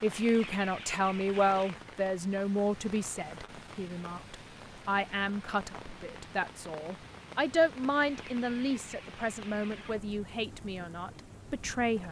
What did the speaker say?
If you cannot tell me, well, there's no more to be said, he remarked. I am cut up a bit, that's all. I don't mind in the least at the present moment whether you hate me or not. Betray her.